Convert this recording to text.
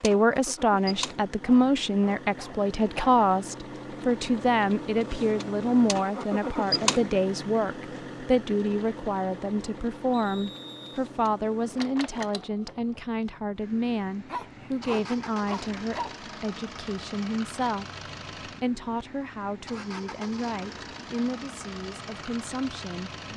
They were astonished at the commotion their exploit had caused, for to them it appeared little more than a part of the day's work that duty required them to perform. Her father was an intelligent and kind-hearted man, who gave an eye to her education himself, and taught her how to read and write. In the disease of consumption,